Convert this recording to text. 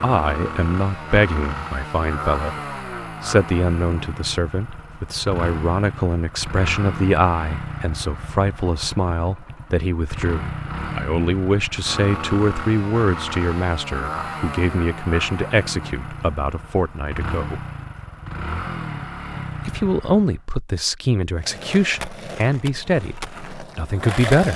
"I am not begging, my fine fellow," said the unknown to the servant, with so ironical an expression of the eye and so frightful a smile that he withdrew. "I only wish to say 2 or 3 words to your master, who gave me a commission to execute about a fortnight ago." "If you will only put this scheme into execution, and be steady, nothing could be better,"